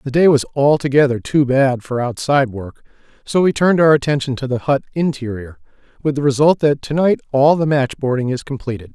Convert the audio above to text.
The day was altogether too bad for outside work, so we turned our attention to the hut interior, with the result that tonight all the matchboarding is completed.